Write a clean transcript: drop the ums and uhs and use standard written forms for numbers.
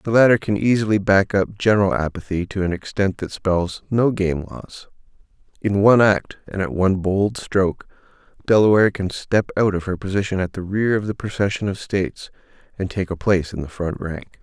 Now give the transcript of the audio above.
The latter can easily back up general apathy to an extent that spells no game loss. In one act, and at one bold stroke, Delaware can step out of her position at the rear of the procession of states and take a place in the front rank.